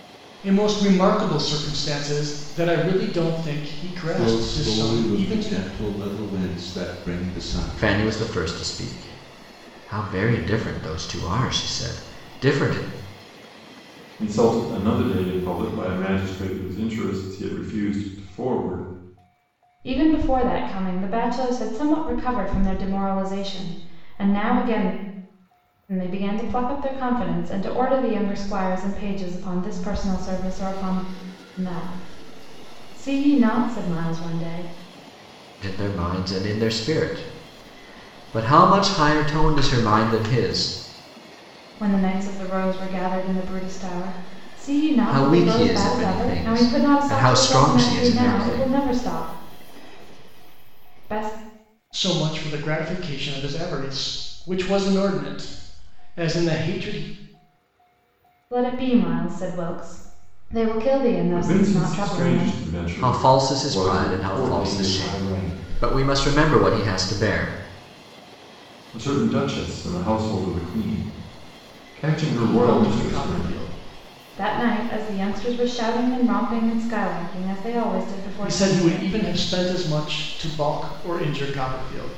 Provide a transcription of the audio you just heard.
In most remarkable circumstances that I really don't think he grasped his song even to gentle little winds that bring the sun. Fanny was the first to speak. How very different those two are, she said. Different. Insulted another day in public by a magistrate whose interests he had refused to forward. Even before that coming, the bachelors had somewhat recovered from their demoralization, and now again they began to pluck up their confidence and to order the younger squires and pages upon this personal service or upon that. See ye not, said Miles one day. In their minds and in their spirit. But how much higher toned is her mind than his? When the Knights of the Rose were gathered in the Brutus Tower, see ye not how weak he is at many things, and, could not and how strong she is in everything. It will never stop. Best. So much for the gratification of his avarice, which was inordinate, as in the hatred. Let it be, Miles, said Wilkes. They will kill thee in those things not troubling them. How false is his pride and how false his shame. But we must remember what he has to bear. A certain duchess in the household of the queen, catching her royal mistress. That night, as the youngsters were shouting and romping and skylarking, as they always did before, he said he would even have spent as much to balk or injure Copperfield.